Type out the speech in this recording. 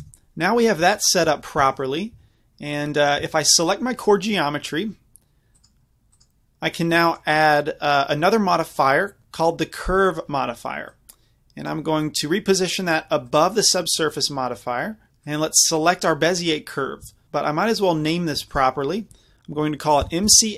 Now we have that set up properly, and if I select my core geometry, I can now add another modifier called the curve modifier. And I'm going to reposition that above the subsurface modifier, and let's select our Bezier curve. But I might as well name this properly. I'm going to call it MC